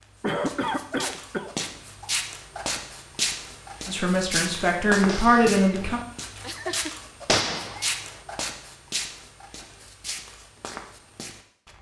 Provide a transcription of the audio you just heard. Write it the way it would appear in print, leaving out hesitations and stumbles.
That's from Mr. Inspector, and departed in the